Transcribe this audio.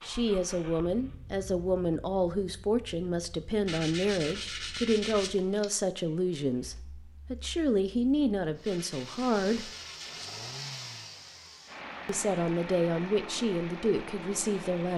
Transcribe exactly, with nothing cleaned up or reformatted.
She, as a woman, as a woman all whose fortune must depend on marriage, could indulge in no such illusions. But surely he need not have been so hard, he said on the day on which she and the Duke had received their letter.